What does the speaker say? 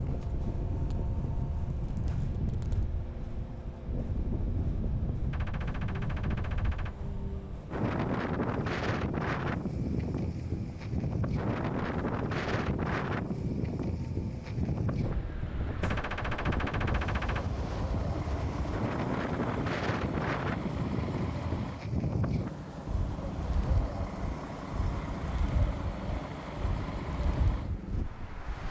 (no speech)